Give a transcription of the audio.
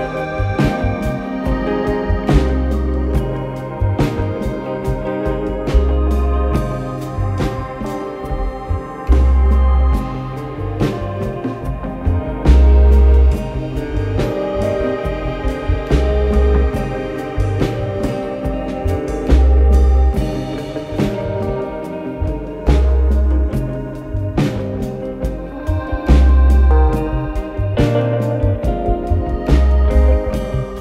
(no speech)